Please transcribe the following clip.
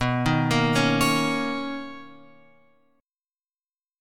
(no speech)